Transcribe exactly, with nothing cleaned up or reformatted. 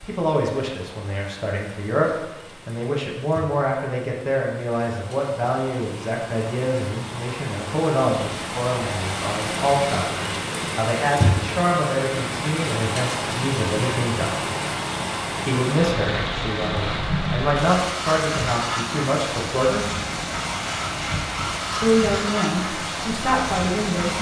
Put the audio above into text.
People always wish this when they are starting for Europe, and they wish it more and more after they get there and realize of what value, exact ideas, and information, and full knowledge of foreign language are all found. How they add to the charm of everything seen and enhance the ease of everything done. He would miss her, she went on, and might not charge the house be too much for Gordon. The young man, who sat by the window,